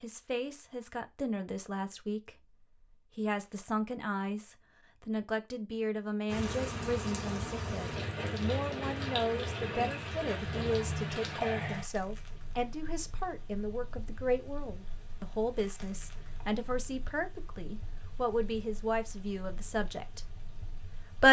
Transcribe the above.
His face has got thinner this last week. He has the sunken eyes, the neglected beard of a man just risen from a sickbed. The more one knows, the better fitted he is to take care of himself and do his part in the work of the great world, the whole business, and to foresee perfectly what would be his wife's view of the subject. But